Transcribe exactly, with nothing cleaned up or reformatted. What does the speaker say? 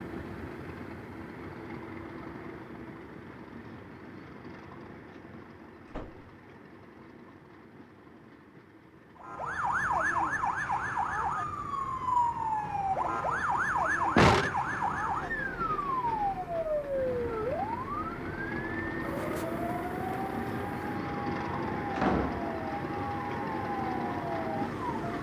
(no speech)